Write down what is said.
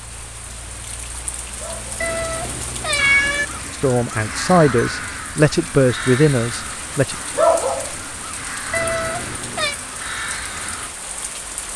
Storm outside us, let it burst within us, let it